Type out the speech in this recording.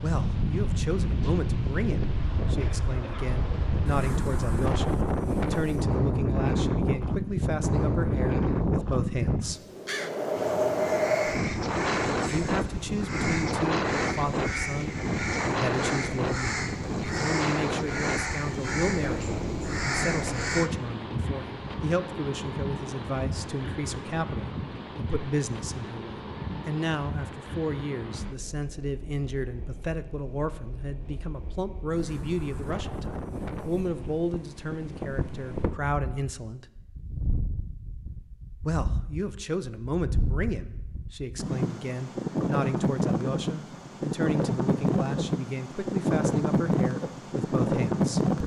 Well, you have chosen a moment to bring it, she exclaimed again, nodding towards Alyosha. Turning to the looking glass, she began quickly fastening up her hair with both hands. If you have to choose between the two, father or son, you better choose the older. Only make sure the old scoundrel will marry you and settle some fortune on you before him. He helped Grushenka with his advice to increase her capital and put business in her way. And now, after 4 years, the sensitive, injured, and pathetic little orphan had become a plump, rosy beauty of the Russian type, a woman of bold and determined character, proud and insolent. Well, you have chosen a moment to bring him, she exclaimed again, nodding towards Alyosha, and turning to the looking glass, she began quickly fastening up her hair with both hands.